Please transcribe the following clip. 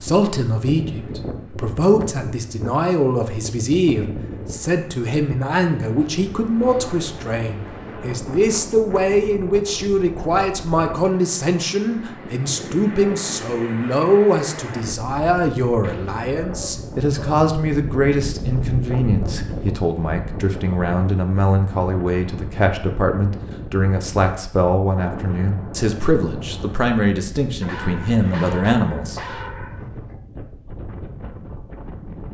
Sultan of Egypt, provoked at this denial of his vizier, said to him in anger which he could not restrain, "Is this the way in which you requite my condescension, in stooping so low as to desire your alliance?" "It has caused me the greatest inconvenience," he told Mike, drifting round in a melancholy way to the cash department during a slack spell one afternoon. "It's his privilege, the primary distinction between him and other animals."